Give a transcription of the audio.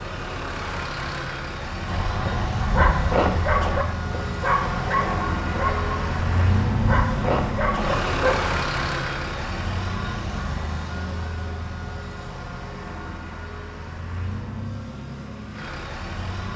(no speech)